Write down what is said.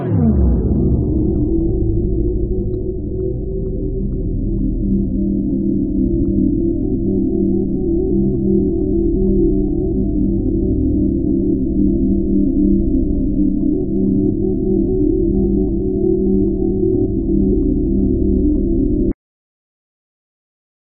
(no speech)